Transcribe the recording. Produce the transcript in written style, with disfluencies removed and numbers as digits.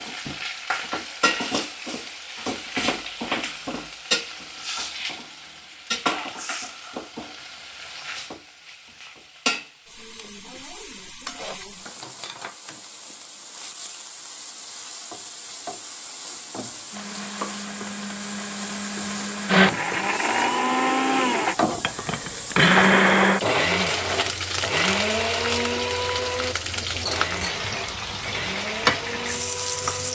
(no speech)